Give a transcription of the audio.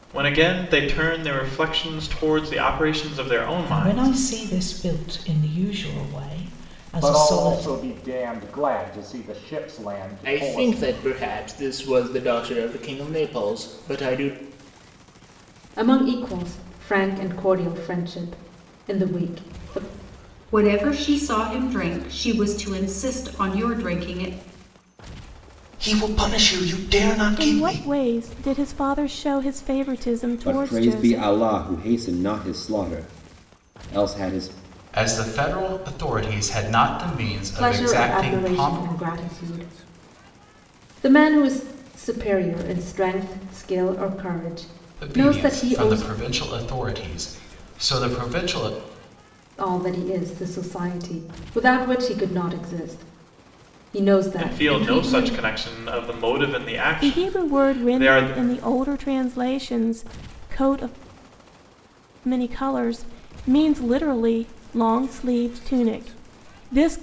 When again they turn their reflections towards the operations of their own minds. When I see this built in the usual way, as but I'll also be damned glad to see the ships land. I think that perhaps this was the daughter of the King of Naples, but I do... Among equals, frank and cordial friendship. In the weak. Whatever she saw him drink, she was to insist on your drinking it. He will punish you. You dare not keep me. In what ways did his father show his favoritism towards Joseph? But praise be Allah who hastened not his slaughter. Else had his... As the federal authorities had not the means of exacting admiration and gratitude. The man who is superior in strength, skill, or courage knows that he owes the provincial authorities. So the provincial... all that he is to society, without which he could not exist. He knows that. And feel no such connection of the motive and the action. The Hebrew word rendered in the older translations, coat of many colors, means literally long-sleeved tunic. This